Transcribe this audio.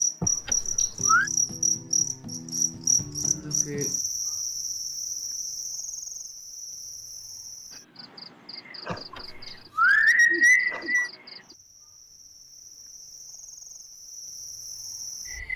(no speech)